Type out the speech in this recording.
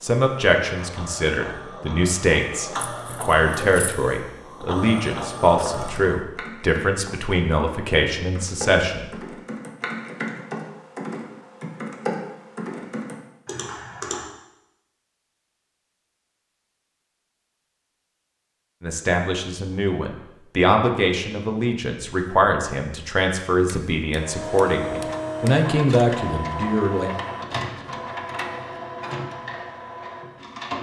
Some objections considered: the new states, acquired territory, allegiance, false and true, difference between nullification and secession. And establishes a new one. The obligation of allegiance requires him to transfer his obedience accordingly. When I came back to the dear land,